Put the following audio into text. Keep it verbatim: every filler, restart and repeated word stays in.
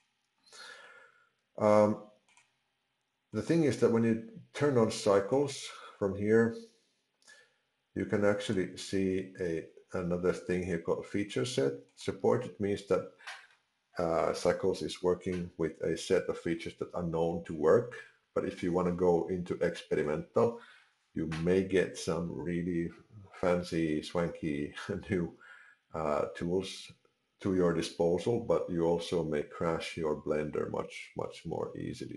Um, the thing is that when you turn on cycles from here, you can actually see a another thing here called feature set. Supported means that uh, Cycles is working with a set of features that are known to work. But if you want to go into experimental, you may get some really fancy, swanky new uh, tools to your disposal, but you also may crash your Blender much, much more easily.